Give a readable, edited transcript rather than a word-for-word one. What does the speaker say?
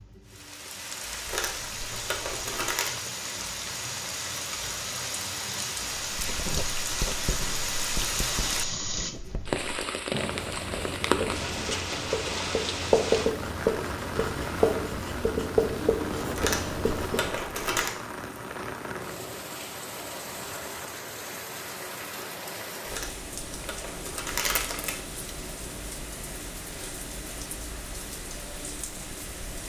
(no speech)